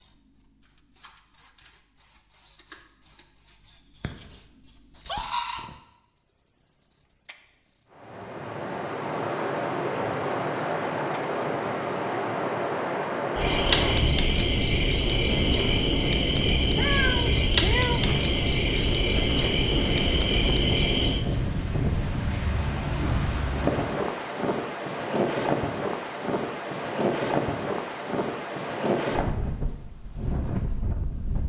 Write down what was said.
(no speech)